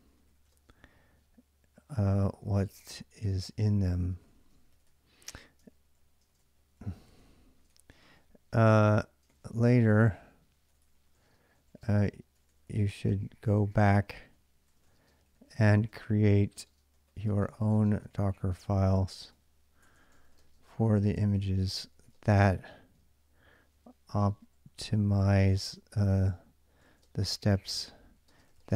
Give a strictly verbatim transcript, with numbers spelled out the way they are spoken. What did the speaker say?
uh, what is in them. Uh, later, uh, you should go back and create your own Docker files for the images that optimize uh, the steps